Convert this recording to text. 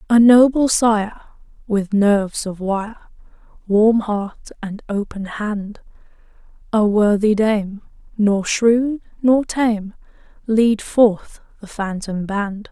A noble sire, with nerves of wire, warm heart and open hand, a worthy dame, nor shrewd nor tame, lead forth the phantom band.